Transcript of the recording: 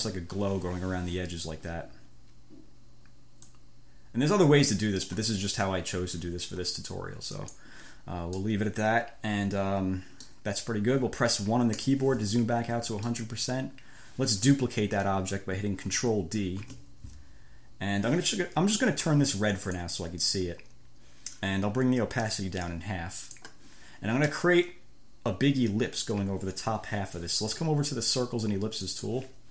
like a glow going around the edges like that. And there's other ways to do this, but this is just how I chose to do this for this tutorial. So we'll leave it at that, and that's pretty good. We'll press 1 on the keyboard to zoom back out to 100%. Let's duplicate that object by hitting Control-D. And I'm just going to turn this red for now so I can see it. And I'll bring the opacity down in half. And I'm going to create a big ellipse going over the top half of this. So let's come over to the Circles and Ellipses tool.